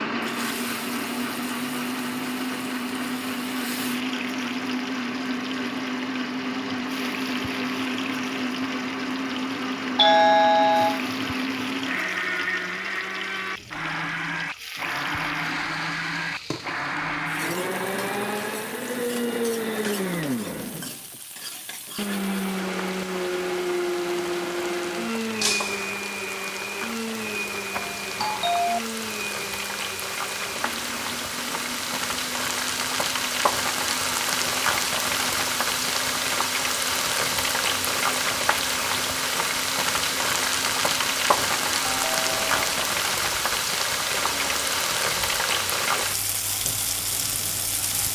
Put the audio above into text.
(no speech)